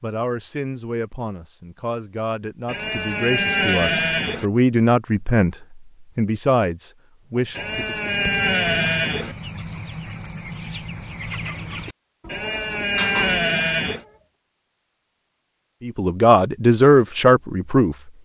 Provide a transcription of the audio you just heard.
But our sins weigh upon us, and cause God not to be gracious to us, for we do not repent, and besides, wish to... People of God deserve sharp reproof,